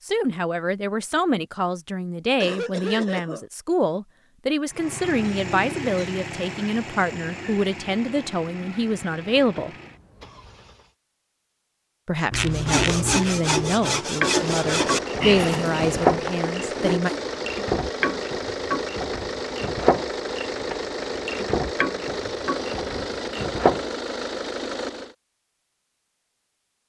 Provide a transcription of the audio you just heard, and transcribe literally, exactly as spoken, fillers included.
Soon, however, there were so many calls during the day when the young man was at school that he was considering the advisability of taking in a partner who would attend to the towing when he was not available. "Perhaps you may have one sooner than you know," mused the mother, veiling her eyes with her hands, that he might...